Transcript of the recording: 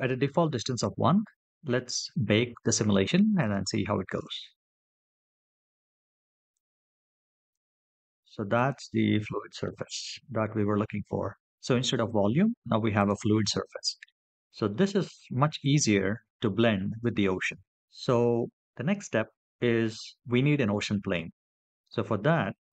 at a default distance of 1. Let's bake the simulation and then see how it goes. So that's the fluid surface that we were looking for. So instead of volume, now we have a fluid surface. So this is much easier to blend with the ocean. So the next step is we need an ocean plane. So for that,